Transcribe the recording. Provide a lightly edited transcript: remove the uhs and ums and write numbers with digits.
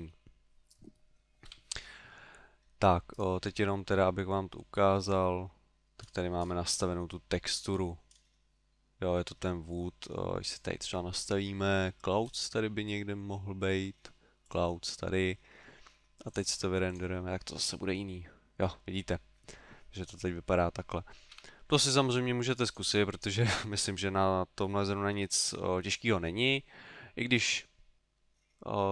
Tak, teď jenom teda, abych vám to ukázal, tak tady máme nastavenou tu texturu. Jo, je to ten wood, když se tady třeba nastavíme, clouds tady by někde mohl být, clouds tady. A teď si to vyrenderujeme, tak to zase bude jiný. Jo, vidíte, že to teď vypadá takhle. To si samozřejmě můžete zkusit, protože myslím, že na tomhle zrovna nic těžkého není. I když